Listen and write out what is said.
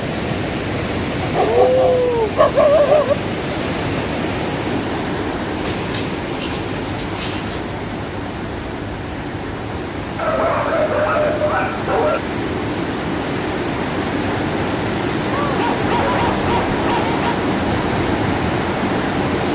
(no speech)